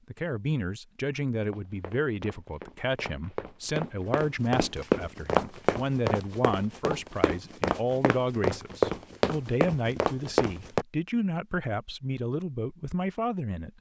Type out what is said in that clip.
The carabiners, judging that it would be very difficult to catch him, sent a large mastiff after him, one that had won first prize in all the dog races. "Day and night through the sea, did you not perhaps meet a little boat with my father in it?"